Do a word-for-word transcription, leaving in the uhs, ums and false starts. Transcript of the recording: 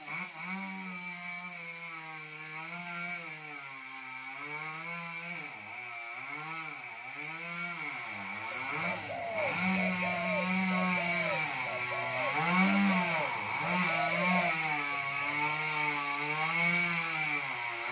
(no speech)